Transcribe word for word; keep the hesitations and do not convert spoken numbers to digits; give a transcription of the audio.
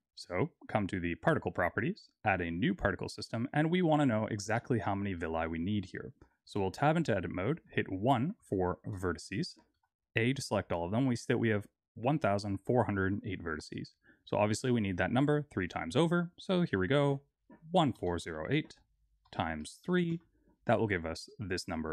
So come to the particle properties, add a new particle system, and we want to know exactly how many villi we need here. So we'll tab into edit mode, hit one for vertices, A to select all of them. We see that we have one thousand four hundred eight vertices. So obviously we need that number three times over. So here we go, one thousand four hundred eight times three. That will give us this number